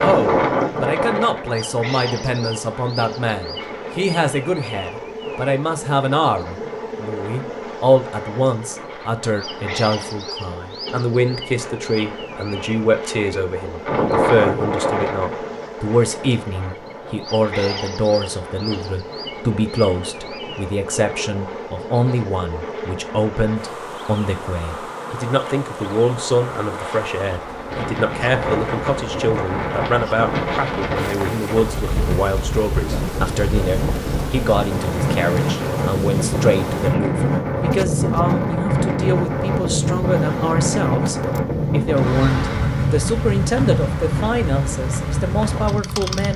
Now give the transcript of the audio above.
Oh, but I cannot place all my dependence upon that man. He has a good head, but I must have an arm. Louis, all at once, uttered a joyful cry. And the wind kissed the tree, and the dew wept tears over him, but the fern understood it not. Towards evening, he ordered the doors of the Louvre to be closed, with the exception of only one, which opened on the quay. He did not think of the warm sun and of the fresh air. He did not care for the little cottage children that ran about and cackled when they were in the woods looking for wild strawberries. After dinner, he got into his carriage and went straight to the Louvre. Because you have to deal with people stronger than ourselves, if they're warned. The superintendent of the finances is the most powerful man